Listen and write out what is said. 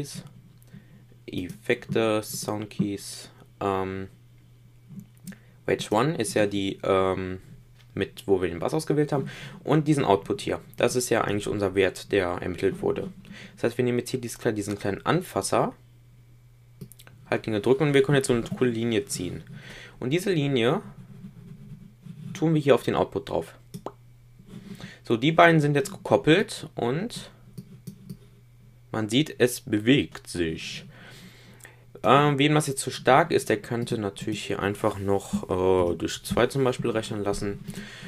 Effekte, Soundkeys. Wedge 1 ist ja die, wo wir den Bass ausgewählt haben. Und diesen Output hier. Das ist ja eigentlich unser Wert, der ermittelt wurde. Das heißt, wir nehmen jetzt hier diesen kleinen Anfasser, halten ihn gedrückt und wir können jetzt so eine coole Linie ziehen. Und diese Linie tun wir hier auf den Output drauf. So, die beiden sind jetzt gekoppelt und man sieht, es bewegt sich. Wem das jetzt zu stark ist, der könnte natürlich hier einfach noch durch 2 zum Beispiel rechnen lassen.